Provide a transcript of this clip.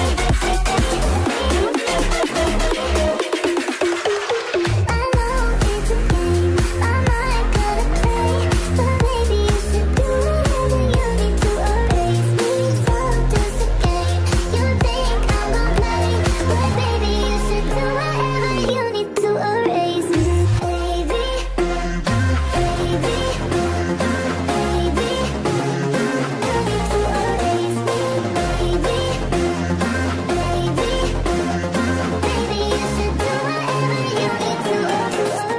(no speech)